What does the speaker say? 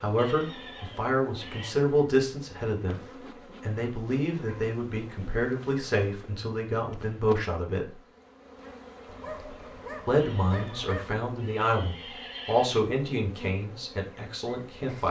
However, the fire was a considerable distance ahead of them, and they believed that they would be comparatively safe until they got within bowshot of it. Lead mines are found in the island, also Indian canes and excellent campfires.